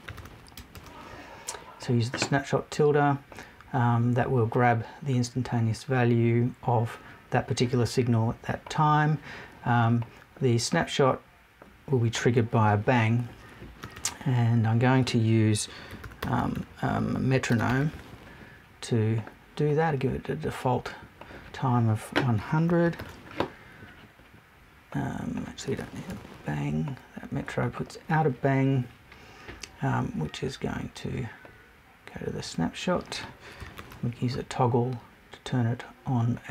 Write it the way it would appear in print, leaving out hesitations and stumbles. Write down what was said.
So use the snapshot tilde, that will grab the instantaneous value of that particular signal at that time. The snapshot will be triggered by a bang, and I'm going to use a metronome to do that. I'll give it a default time of 100. Actually, you don't need a bang. That metro puts out a bang, which is going to go to the snapshot. We can use a toggle to turn it on